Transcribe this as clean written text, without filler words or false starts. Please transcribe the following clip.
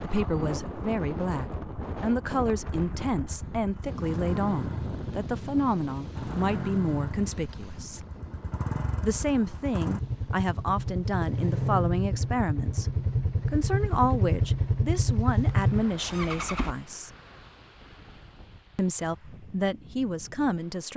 The paper was very black, and the colors intense and thickly laid on, that the phenomenon might be more conspicuous. The same thing I have often done in the following experiments, concerning all which this one admonition may suffice: himself that he was come into